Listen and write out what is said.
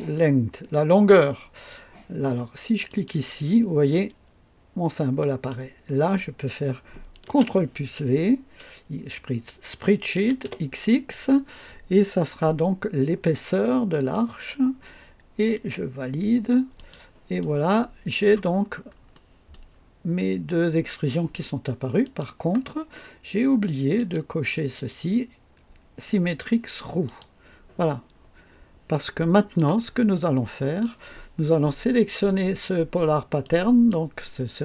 length, la longueur. Alors si je clique ici, vous voyez, mon symbole apparaît. Là, je peux faire CTRL+V, Spreadsheet, XX, et ça sera donc l'épaisseur de l'arche. Et je valide. Et voilà, j'ai donc mes deux extrusions qui sont apparues. Par contre, j'ai oublié de cocher ceci, Symmetric Through. Voilà. Parce que maintenant, ce que nous allons faire, nous allons sélectionner ce Polar Pattern, donc ce